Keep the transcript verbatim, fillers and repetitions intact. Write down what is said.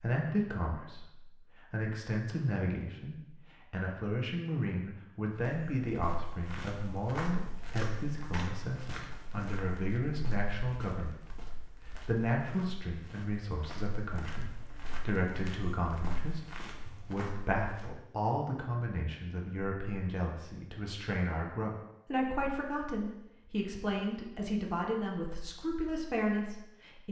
An active commerce, an extensive navigation, and a flourishing marine would then be the offspring of moral and physical necessity under a vigorous national government. The natural strength and resources of the country, directed to a common interest, would baffle all the combinations of European jealousy to restrain our growth. And I'd quite forgotten, he explained as he divided them with scrupulous fairness